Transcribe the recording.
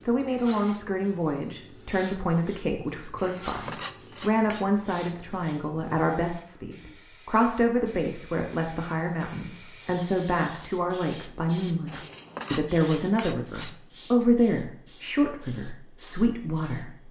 So we made a long skirting voyage, turned the point of the cape, which was close by, ran up one side of the triangle at our best speed, crossed over the base where it left the higher mountains, and so back to our lakes by moonlight. But there was another river, over there, short river, sweet water.